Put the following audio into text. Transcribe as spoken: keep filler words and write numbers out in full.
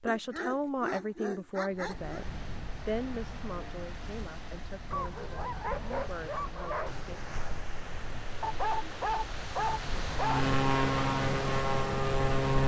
but I shall tell mamma everything before I go to bed." Then Missus Mountjoy came up and took Anne to bed. A few words more were escaping her.